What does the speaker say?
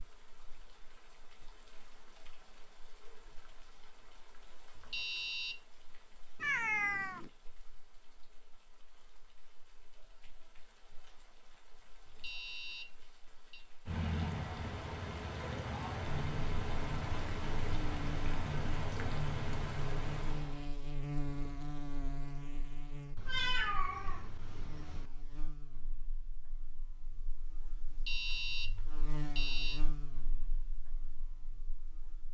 (no speech)